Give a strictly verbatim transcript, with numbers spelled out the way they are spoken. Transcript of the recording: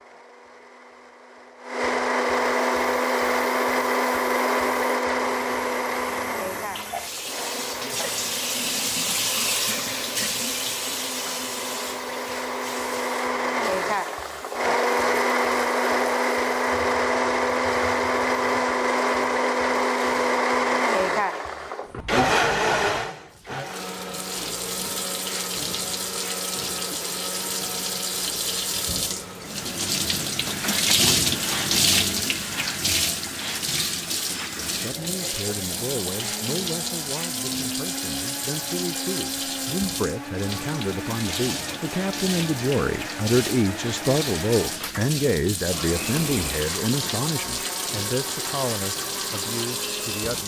Appeared in the doorway, no less a wild-looking person than Silly Sue, whom Fritz had encountered upon the beach. The captain and the jury uttered each a startled oath, and gazed at the offending head in astonishment. And this the colonists abused to the utmost.